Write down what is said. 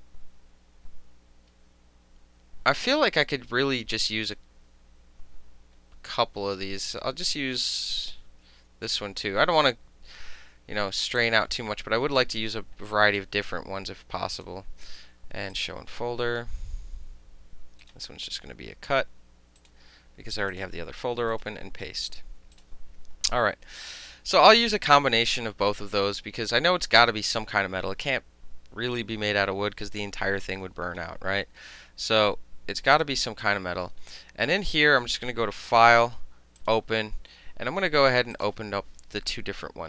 I feel like I could really just use a couple of these. I'll just use this one too. I don't want to, you know, strain out too much, but I would like to use a variety of different ones if possible. And show in folder. This one's just going to be a cut because I already have the other folder open, and paste. Alright, so I'll use a combination of both of those because I know it's got to be some kind of metal. It can't really be made out of wood because the entire thing would burn out, right? So it's got to be some kind of metal. And in here I'm just going to go to File, Open, and I'm going to go ahead and open up the two different ones.